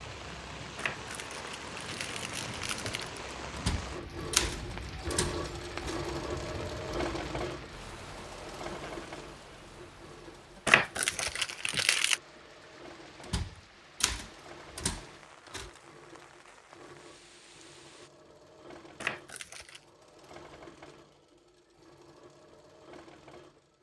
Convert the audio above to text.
(no speech)